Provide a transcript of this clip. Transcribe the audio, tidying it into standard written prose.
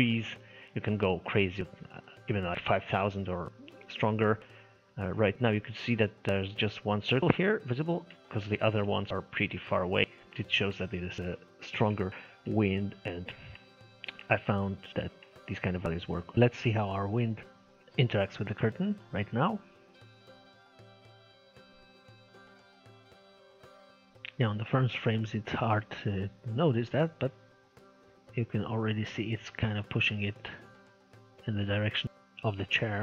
trees, you can go crazy, even like 5,000 or stronger. Right now you can see that there's just one circle here visible, because the other ones are pretty far away. It shows that it is a stronger wind, and I found that these kind of values work. Let's see how our wind interacts with the curtain right now. Yeah, on the first frames it's hard to notice that, but you can already see it's kind of pushing it in the direction of the chair.